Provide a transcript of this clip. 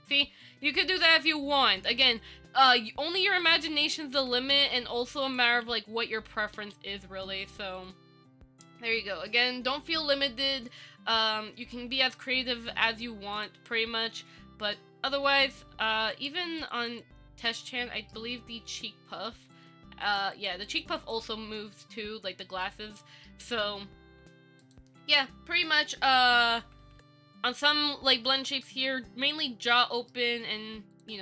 See, you could do that if you want. Again, only your imagination's the limit, and also a matter of like what your preference is really. So there you go. Again, don't feel limited. You can be as creative as you want, pretty much. But otherwise, even on Tesh-chan, I believe the cheek puff, yeah, the cheek puff also moves too, like the glasses. So yeah, pretty much, on some like blend shapes here, mainly jaw open and, you